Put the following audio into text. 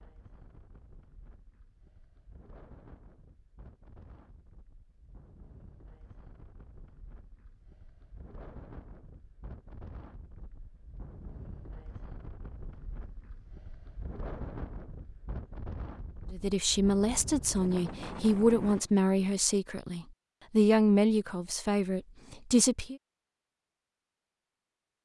That if she molested Sonia, he would at once marry her secretly. The young Melyukov's favourite disappeared.